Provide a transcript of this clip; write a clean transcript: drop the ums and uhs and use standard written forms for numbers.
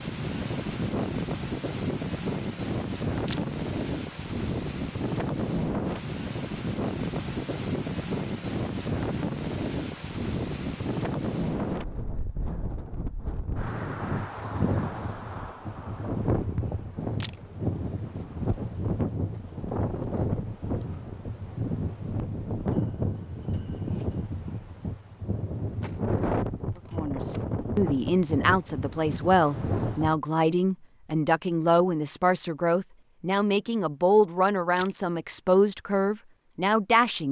Knew the ins and outs of the place well, now gliding and ducking low in the sparser growth, now making a bold run around some exposed curve, now dashing